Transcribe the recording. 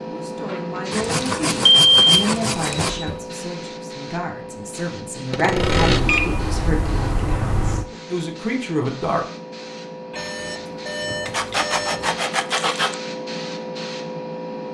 Who stole my gold? And then their fire shouts of soldiers and guards and servants and the rapid pattering of feet was heard throughout the house. It was a creature of a dark.